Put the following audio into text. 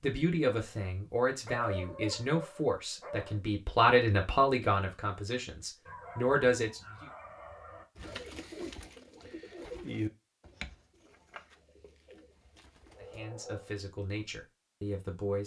The beauty of a thing, or its value, is no force that can be plotted in a polygon of compositions, nor does its... the hands of physical nature. Of the boys